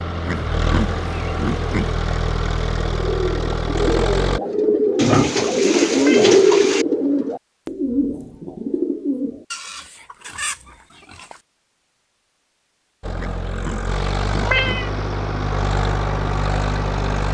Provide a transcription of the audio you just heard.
(no speech)